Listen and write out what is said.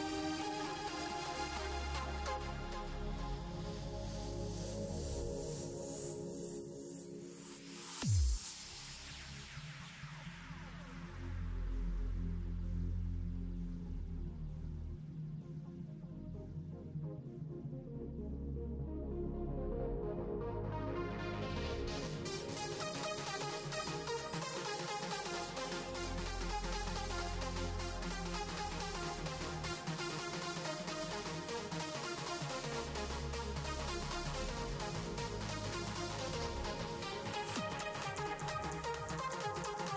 (no speech)